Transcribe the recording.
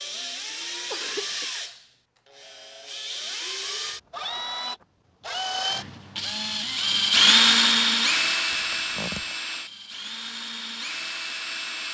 (no speech)